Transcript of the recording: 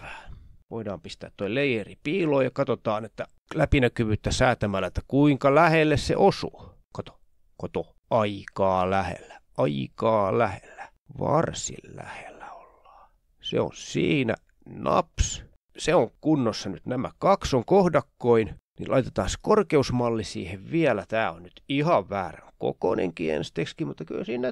Voidaan pistää tuo layeri piiloon ja katsotaan, että läpinäkyvyyttä säätämällä, että kuinka lähelle se osuu. Kato, aika lähellä, varsin lähellä ollaan. Se on siinä, naps. Se on kunnossa nyt, nämä 2 on kohdakkoin, niin laitetaan korkeusmalli siihen vielä. Tää on nyt ihan väärän kokoinenkin ensiksi, mutta kyllä siinä